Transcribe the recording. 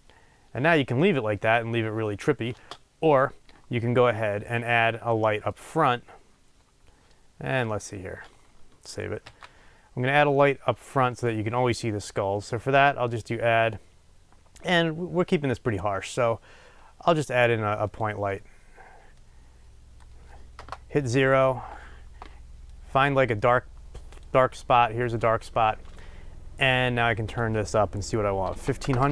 And now you can leave it like that and leave it really trippy, or you can go ahead and add a light up front. And let's see here, save it. I'm going to add a light up front so that you can always see the skulls. So for that, I'll just do add, and we're keeping this pretty harsh, so I'll just add in a point light. Hit 0, find like a dark spot. Here's a dark spot, and now I can turn this up and see what I want. 1500.